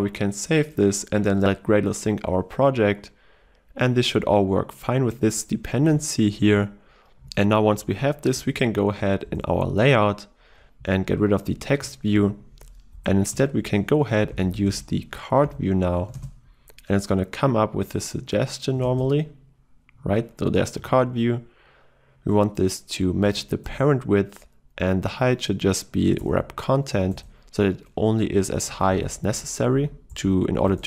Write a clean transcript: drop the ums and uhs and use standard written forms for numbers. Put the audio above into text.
We can save this and then let Gradle sync our project. And this should all work fine with this dependency here. And now once we have this, we can go ahead in our layout and get rid of the text view. And instead we can go ahead and use the card view now. And it's going to come up with this suggestion normally, right? So there's the card view. We want this to match the parent width, and the height should just be wrap content, so it only is as high as necessary in order